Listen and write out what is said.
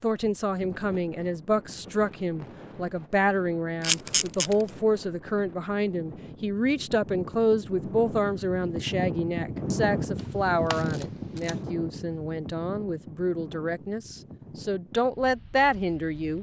Thornton saw him coming, and his buck struck him like a battering ram with the whole force of the current behind him. He reached up and closed with both arms around the shaggy neck. "Sacks of flour on it," Mathewson went on with brutal directness. "So don't let that hinder you.